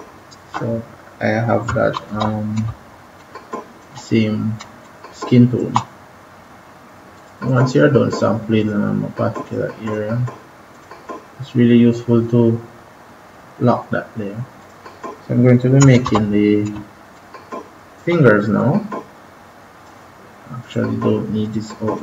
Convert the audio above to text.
So I have that same skin tone. Once you're done sampling a particular area, it's really useful to lock that there. So I'm going to be making the fingers now. Actually don't need this out